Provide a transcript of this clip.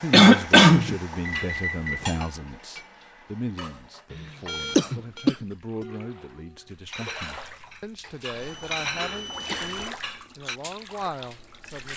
Who knows what should have been better than the thousands, the millions that have fallen, that have taken the broad road that leads to destruction. Today that I haven't seen in a long while, said